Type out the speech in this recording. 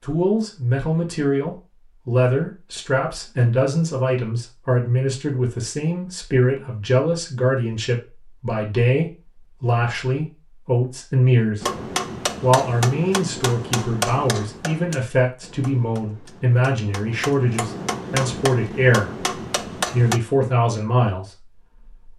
Tools, metal material, leather, straps, and dozens of items are administered with the same spirit of jealous guardianship by Day, Lashley, Oates, and Mears, while our main storekeeper Bowers even affects to bemoan imaginary shortages transported air nearly 4,000 miles.